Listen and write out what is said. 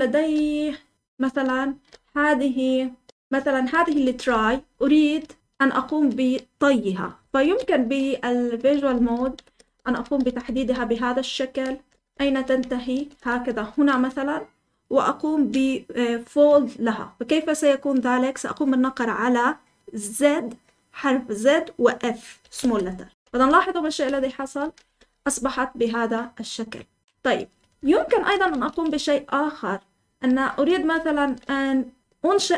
لدي مثلا هذه اللي تراي أريد أن أقوم بطيها، فيمكن بالفيجوال مود أن أقوم بتحديدها بهذا الشكل. أين تنتهي؟ هكذا هنا مثلا، وأقوم بفولد لها. فكيف سيكون ذلك؟ سأقوم بالنقر على Z، حرف Z و F small letter. فنلاحظوا بالشيء الذي حصل، أصبحت بهذا الشكل. طيب يمكن أيضا أن أقوم بشيء آخر، أن أريد مثلا أن أنشئ